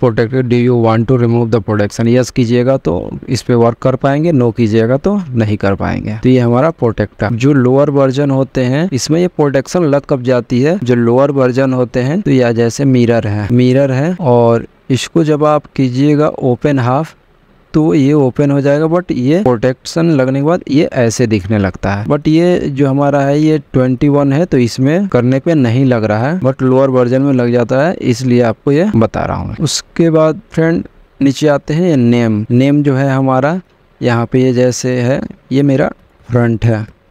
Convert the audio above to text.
Protected, do you want to remove the protection, yes कीजिएगा तो इस पे वर्क कर पाएंगे, नो कीजिएगा तो नहीं कर पाएंगे। तो ये हमारा प्रोटेक्टर। जो लोअर वर्जन होते हैं इसमें ये प्रोटेक्शन लग कब जाती है, जो लोअर वर्जन होते हैं तो या जैसे मिरर है और इसको जब आप कीजिएगा ओपन हाफ तो ये ओपन हो जाएगा, बट ये प्रोटेक्शन लगने के बाद ये ऐसे दिखने लगता है। बट ये जो हमारा है ये 21 है तो इसमें करने पे नहीं लग रहा है, बट लोअर वर्जन में लग जाता है, इसलिए आपको ये बता रहा हूँ। उसके बाद फ्रेंड नीचे आते हैं, नेम जो है हमारा यहाँ पे ये जैसे है, ये मेरा फ्रंट है,